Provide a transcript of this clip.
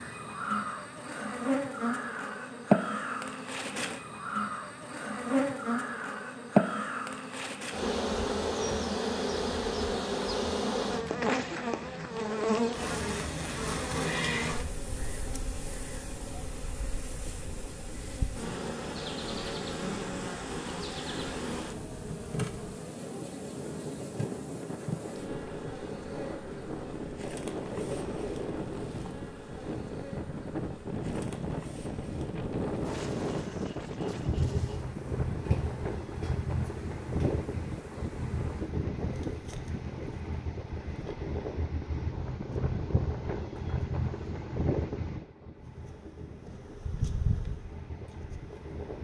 (no speech)